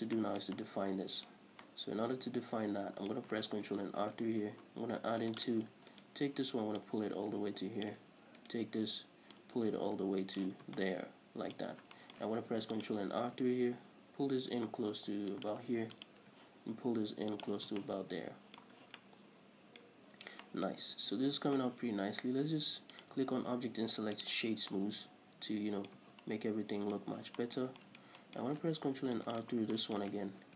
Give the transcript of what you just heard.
to do now is to define this. So in order to define that, I'm going to press Ctrl and R through here. I'm going to add in 2. Take this one, I'm going to pull it all the way to here. Take this, pull it all the way to there, like that. I'm going to press Ctrl and R through here. Pull this in close to about here, and pull this in close to about there. Nice. So this is coming out pretty nicely. Let's just click on Object and select Shade Smooth to make everything look much better. I want to press Ctrl and R through this one again.